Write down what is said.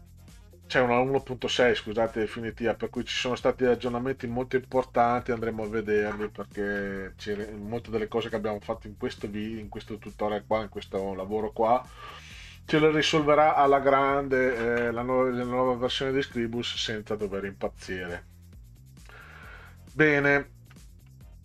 c'è una 1.6, scusate, definitiva, per cui ci sono stati aggiornamenti molto importanti, andremo a vederli perché molte delle cose che abbiamo fatto in questo tutorial qua, in questo lavoro qua, ce le risolverà alla grande la nuova versione di Scribus senza dover impazzire. Bene.